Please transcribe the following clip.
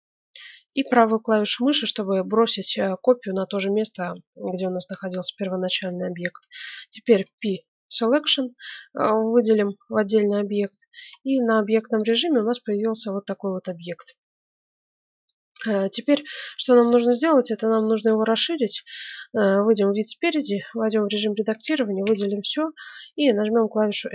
И правую клавишу мыши, чтобы бросить копию на то же место, где у нас находился первоначальный объект. Теперь P-Selection выделим в отдельный объект. И на объектном режиме у нас появился вот такой вот объект. Теперь, что нам нужно сделать, это нам нужно его расширить. Выйдем в вид спереди, войдем в режим редактирования, выделим все и нажмем клавишу